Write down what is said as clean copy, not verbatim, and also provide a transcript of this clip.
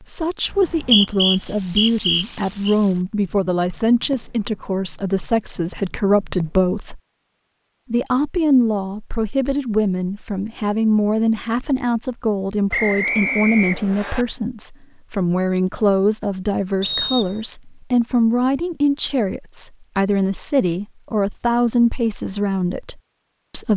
Such was the influence of beauty at Rome before the licentious intercourse of the sexes had corrupted both. The Appian law prohibited women from having more than half an ounce of gold employed in ornamenting their persons, from wearing clothes of diverse colors, and from riding in chariots, either in the city or 1,000 paces round it. Of